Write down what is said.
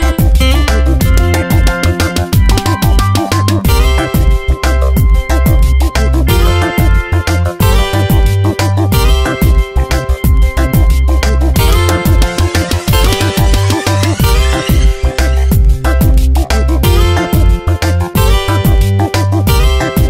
(no speech)